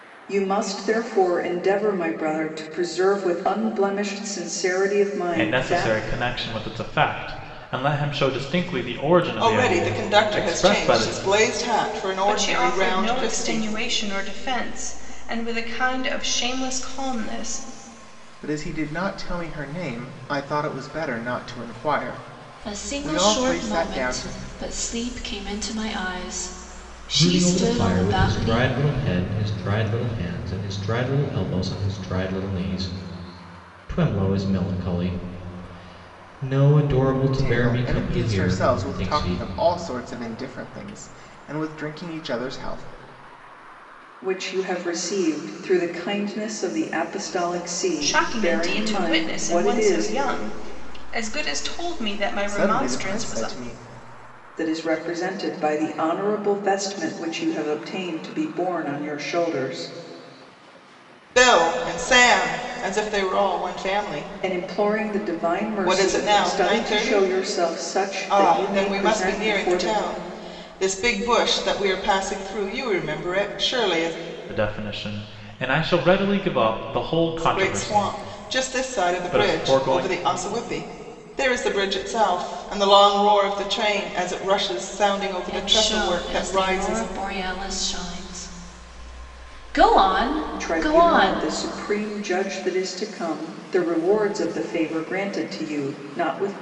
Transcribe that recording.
You must therefore endeavor, my brother, to preserve with unblemished sincerity of mind a necessary connection with its effect, and let him show distinctly the origin of the idea. Already the conductor has changed his glazed hat for an ordinary round Christie. But she offered no extenuation or defense, and with a kind of shameless calmness. But as he did not tell me her name, I thought it was better not to inquire. A single short moment, but sleep came into my eyes. She stood on the balcony. His dried little head, his dried little hands, and his dried little elbows on his dried little knees. Twemlow is melancholy. No adorable to bear me company here, ourselves with talking of all sorts of indifferent things, and with drinking each other's health. Which you have received through the kindness of the apostolic see. Shocking indeed to witness in one so young. As good as told me that my remonstrance was that is represented by the honorable vestment which you have obtained to be borne on your shoulders. Bill and Sam, as if they were all one family. And imploring the divine mercy. What is it now? Study to show yourself such that you may we must be nearing the town. This big bush that we are passing through, you remember it, surely. The definition, and I shall readily give up the whole controversy. Great swamp, just this side of the bridge, over the Ossawippi. There is the bridge itself, and the long roar of the train as it rushes, sounding over the trestle-work that rises. The aurora borealis shines. Go on, go on. The supreme judge that is to come, the rewards of the favor granted to you, not with